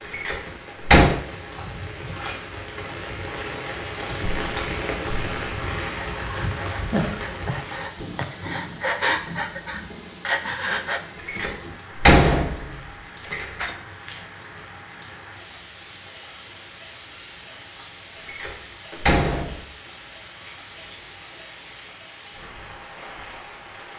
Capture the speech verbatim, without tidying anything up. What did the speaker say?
(no speech)